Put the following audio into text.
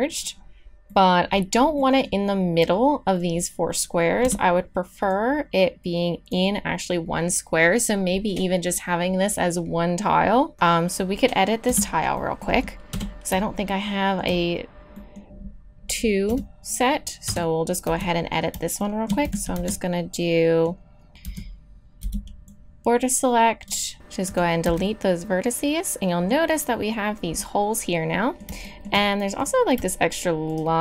but I don't want it in the middle of these 4 squares. I would prefer it being in actually 1 square, so maybe even just having this as 1 tile. So we could edit this tile real quick, because I don't think I have a 2 set, so we'll just go ahead and edit this one real quick. So I'm just gonna do border select, just go ahead and delete those vertices, and you'll notice that we have these holes here now, and there's also like this extra line